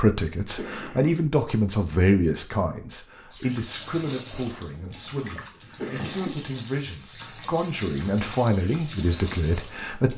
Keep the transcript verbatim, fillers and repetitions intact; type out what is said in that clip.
print tickets, and even documents of various kinds. Indiscriminate pilfering and swindling, interpreting visions, conjuring, and finally, it is declared, a